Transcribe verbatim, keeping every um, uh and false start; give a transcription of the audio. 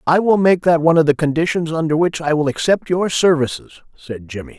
"I will make that one of the conditions under which I will accept your services," said Jimmy.